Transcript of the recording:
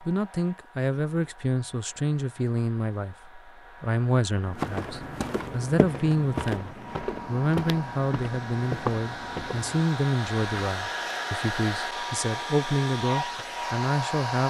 I do not think I have ever experienced so strange a feeling in my life, but I am wiser now perhaps. Instead of being with them, remembering how they had been employed and seeing them enjoy the ride. "If you please," he said, opening the door, "and I shall have